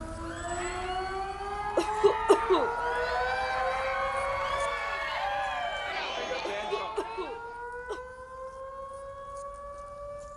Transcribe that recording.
(no speech)